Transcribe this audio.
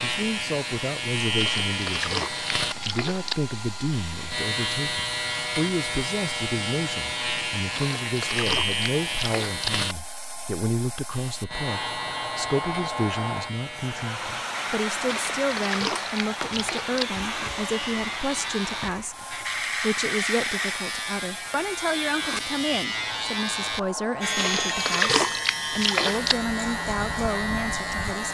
He threw himself without reservation into his work, and did not think of the doom that was to overtake him, for he was possessed with his notion, and the things of this world had no power upon him. Yet when he looked across the park, the scope of his vision was not contracted. But he stood still then, and looked at Mr. Irwin, as if he had a question to ask, which it was yet difficult to utter. "Run and tell your uncle to come in," said Mrs. Poyser as they entered the house, and the old gentleman bowed low in answer to Hetty's